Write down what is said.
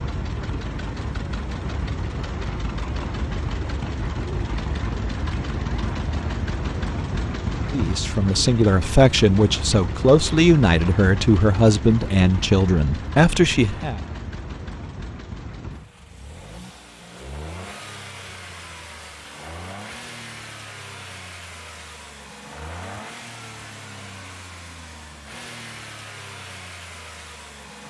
From the singular affection which so closely united her to her husband and children. After she had